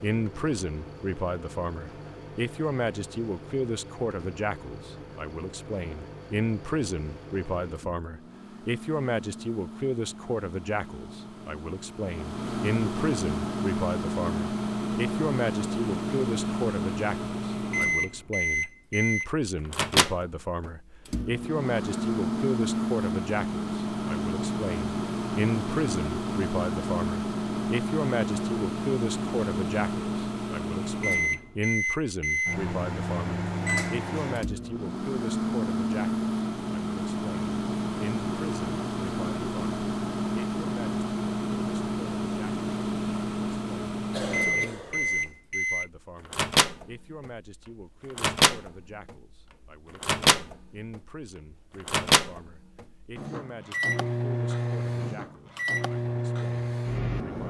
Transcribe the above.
"In prison," replied the farmer. "If your majesty will clear this court of the jackals, I will explain." "In prison," replied the farmer. "If your majesty will clear this court of the jackals, I will explain." "In prison," replied the farmer. "If your majesty will clear this court of the jackals, I will explain." "In prison," replied the farmer. "If your majesty will clear this court of the jackals, I will explain." "In prison," replied the farmer. "If your majesty will clear this court of the jackals, I will explain." "In prison," replied the farmer. "If your majesty will clear this court of the jackals, I will explain." "In prison," replied the farmer. "If your majesty will clear this court of the jackals, I will explain." "In prison," replied the farmer. "If your majesty will clear this court of the jackals, I will explain." "In prison," replied the farmer. "If your majesty will clear this court of the jackals, I will explain."